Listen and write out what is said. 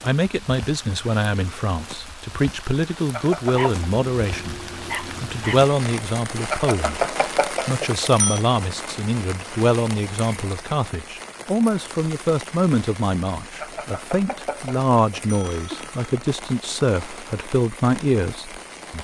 I make it my business when I am in France to preach political goodwill and moderation, and to dwell on the example of Poland, much as some alarmists in England dwell on the example of Carthage. Almost from the first moment of my march, a faint, large noise, like a distant surf, had filled my ears.